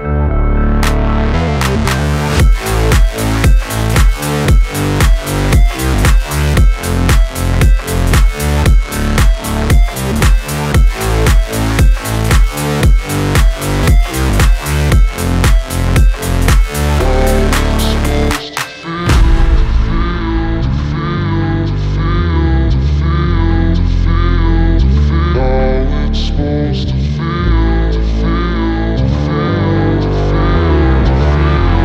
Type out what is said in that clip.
(no speech)